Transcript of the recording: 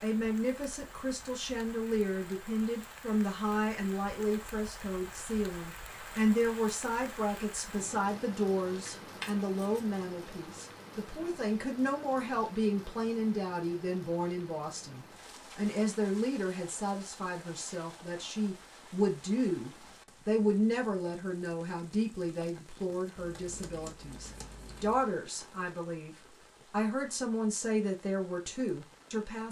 A magnificent crystal chandelier depended from the high and lightly frescoed ceiling, and there were side brackets beside the doors and the low mantelpiece. The poor thing could no more help being plain and dowdy than born in Boston, and as their leader had satisfied herself that she would do, they would never let her know how deeply they deplored her disabilities. Daughters, I believe. I heard someone say that there were 2.